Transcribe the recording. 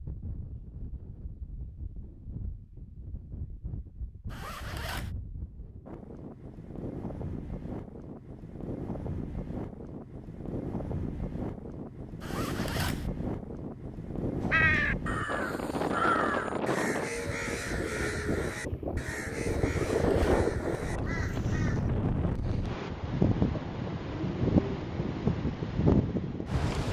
(no speech)